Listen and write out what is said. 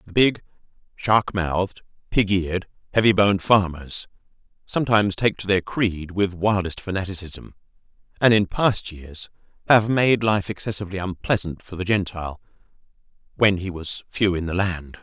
The big, shark-mouthed, pig-eared, heavy-boned farmers sometimes take to their creed with wildest fanaticism, and in past years have made life excessively unpleasant for the Gentile, when he was few in the land.